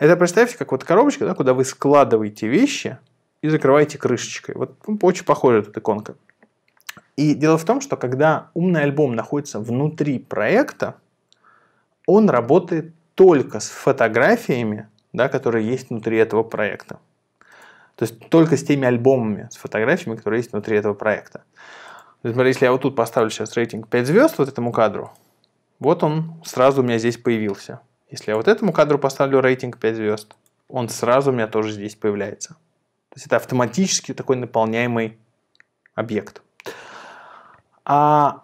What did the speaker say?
Это представьте, как вот коробочка, да, куда вы складываете вещи и закрываете крышечкой. Вот очень похожа эта иконка. И дело в том, что когда умный альбом находится внутри проекта, он работает только с фотографиями, да, которые есть внутри этого проекта. То есть только с теми альбомами, с фотографиями, которые есть внутри этого проекта. Например, если я вот тут поставлю сейчас рейтинг 5 звезд вот этому кадру, вот он сразу у меня здесь появился. Если я вот этому кадру поставлю рейтинг 5 звезд, он сразу у меня тоже здесь появляется. То есть это автоматически такой наполняемый объект. А